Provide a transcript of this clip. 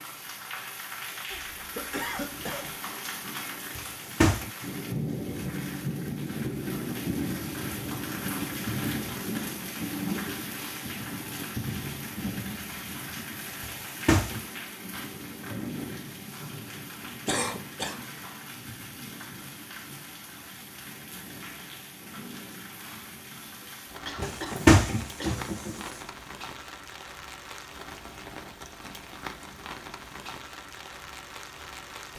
(no speech)